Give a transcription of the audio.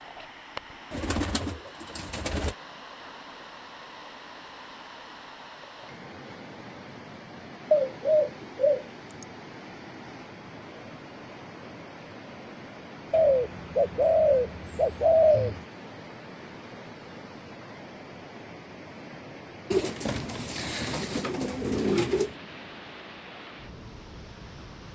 (no speech)